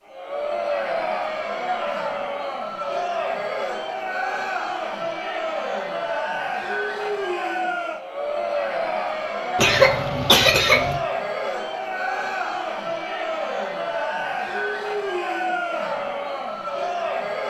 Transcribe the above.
(no speech)